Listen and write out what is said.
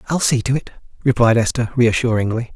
"I'll see to it," replied Esther reassuringly.